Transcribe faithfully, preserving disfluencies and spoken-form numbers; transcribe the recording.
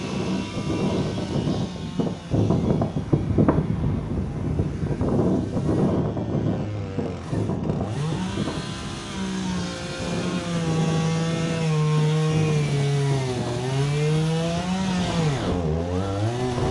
(no speech)